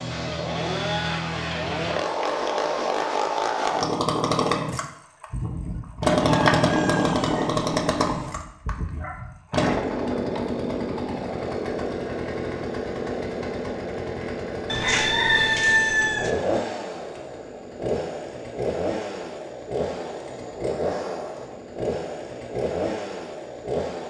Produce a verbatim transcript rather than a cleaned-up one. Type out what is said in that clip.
(no speech)